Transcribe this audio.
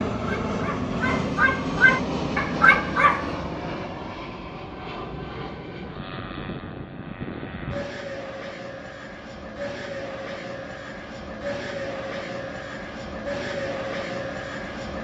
(no speech)